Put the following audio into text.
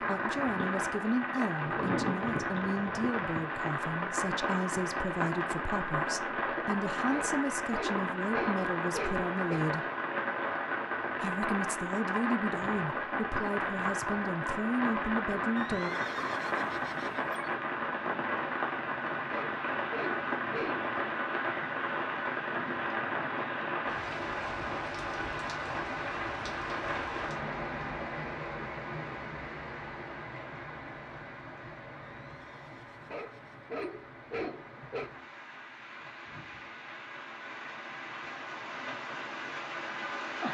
Joanna was given an L and not a mean deal-board coffin such as is provided for paupers, and a handsome escutcheon of white metal was put on the lid. "I reckon it's the old lady be down," replied her husband, and throwing open the bedroom door,